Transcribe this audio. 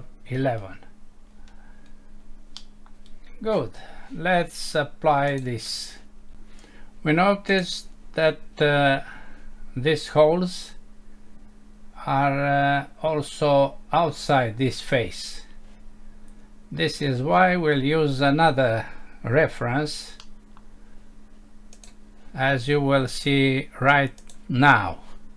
11. Good. Let's apply this. We notice that these holes are also outside this face. This is why we'll use another reference, as you will see right now.